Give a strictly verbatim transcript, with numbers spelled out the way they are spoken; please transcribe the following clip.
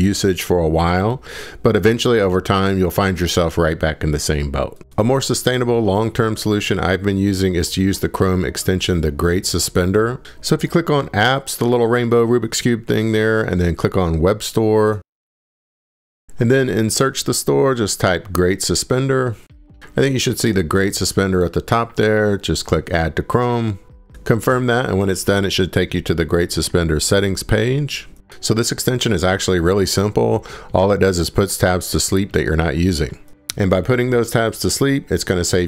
usage for a while, but eventually over time, you'll find yourself right back in the same boat. A more sustainable long-term solution I've been using is to use the Chrome extension, the Great Suspender. So if you click on apps, the little rainbow Rubik's Cube thing there, and then click on Web Store, and then in search the store, just type Great Suspender. I think you should see the Great Suspender at the top there. Just click Add to Chrome. Confirm that, and when it's done, it should take you to the Great Suspender settings page. So this extension is actually really simple. All it does is puts tabs to sleep that you're not using. And by putting those tabs to sleep, it's going to save